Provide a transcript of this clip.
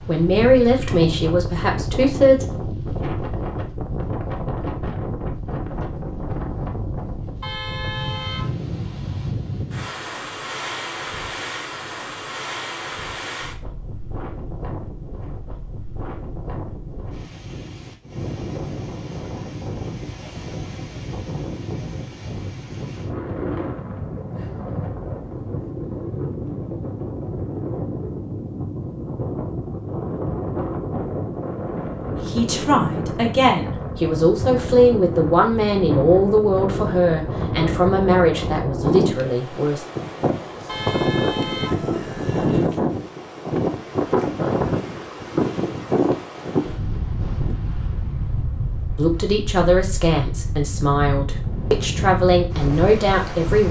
When Mary left me, she was perhaps 2/3. He tried again. He was also fleeing with the one man in all the world for her, and from a marriage that was literally worse. Looked at each other askance and smiled. Rich travelling, and no doubt every